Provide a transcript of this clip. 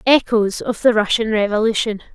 Echoes of the Russian Revolution.